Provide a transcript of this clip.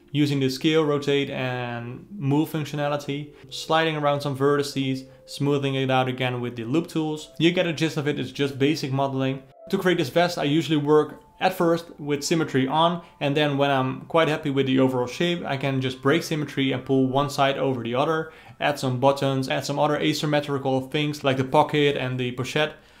Using the scale, rotate and move functionality, sliding around some vertices, smoothing it out again with the loop tools. You get a gist of it, it's just basic modeling. To create this vest, I usually work at first with symmetry on, and then when I'm quite happy with the overall shape, I can just break symmetry and pull one side over the other, add some buttons, add some other asymmetrical things like the pocket and the pochette.